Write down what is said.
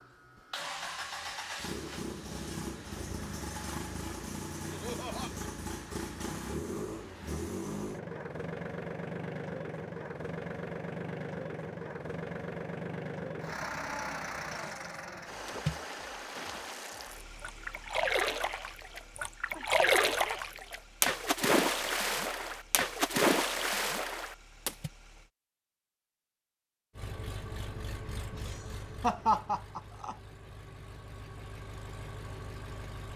Ha ha ha!